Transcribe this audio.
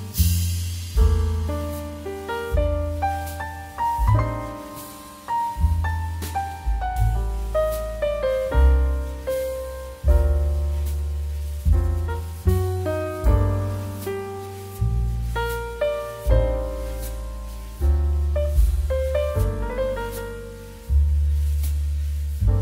(no speech)